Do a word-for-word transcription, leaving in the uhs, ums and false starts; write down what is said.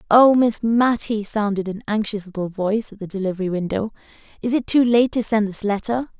"Oh, Miss Mattie," sounded an anxious little voice at the delivery window. "Is it too late to send this letter?"